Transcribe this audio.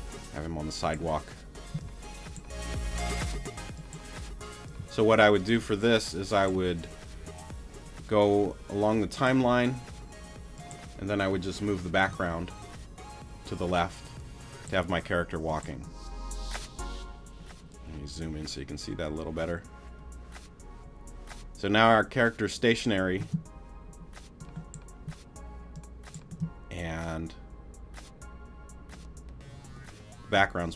Have him on the sidewalk. So what I would do for this is I would go along the timeline, and then I would just move the background to the left to have my character walking. Let me zoom in so you can see that a little better. So now our character's stationary, and background's